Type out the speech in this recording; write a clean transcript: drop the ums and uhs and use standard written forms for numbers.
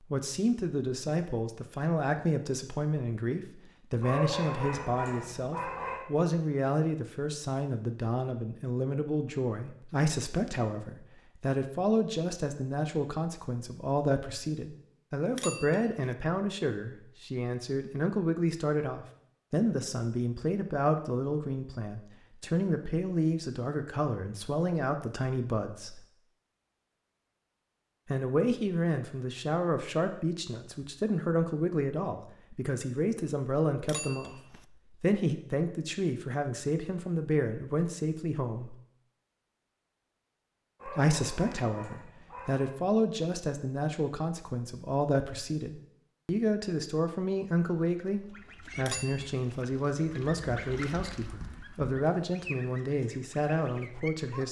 What seemed to the disciples the final acme of disappointment and grief, the vanishing of his body itself, was in reality the first sign of the dawn of an illimitable joy. I suspect, however, that it followed just as the natural consequence of all that preceded. "A loaf of bread and a pound of sugar," she answered, and Uncle Wiggily started off. Then the sunbeam played about the little green plant, turning the pale leaves a darker color and swelling out the tiny buds. And away he ran from the shower of sharp beechnuts, which didn't hurt Uncle Wiggily at all, because he raised his umbrella and kept them off. Then he thanked the tree for having saved him from the bear and went safely home. I suspect, however, that it followed just as the natural consequence of all that preceded. "You go to the store for me, Uncle Wiggily?" asked Nurse Jane Fuzzy Wuzzy, the muskrat lady housekeeper, of the rabbit gentleman one day as he sat out on the porch of his